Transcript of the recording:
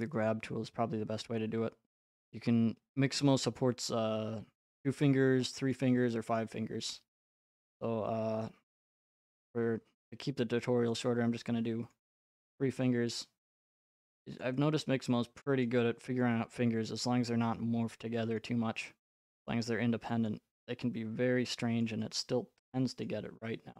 The grab tool is probably the best way to do it. You can Mixamo supports 2 fingers, 3 fingers, or 5 fingers. So to keep the tutorial shorter, I'm just gonna do 3 fingers. I've noticed Mixamo's pretty good at figuring out fingers as long as they're not morphed together too much. As long as they're independent, they can be very strange, and it still tends to get it right now.